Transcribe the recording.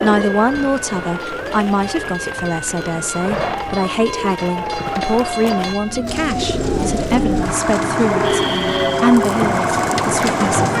Neither one nor t'other. I might have got it for less, I dare say, but I hate haggling, and poor Freeman wanted cash, so evidently sped through it, and the hills, the swiftness of